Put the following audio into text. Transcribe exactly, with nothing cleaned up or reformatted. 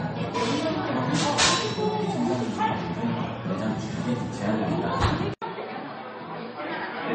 (no speech)